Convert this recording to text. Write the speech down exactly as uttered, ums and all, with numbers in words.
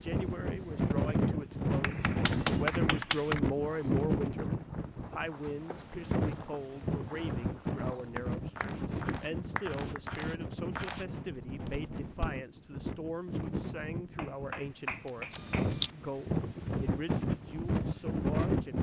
January was drawing to its close. The weather was growing more and more winterly. High winds, piercingly cold, were raving through our narrow streets, and still the spirit of social festivity bade defiance to the storms which sang through our ancient forest. Gold, enriched with jewels so large and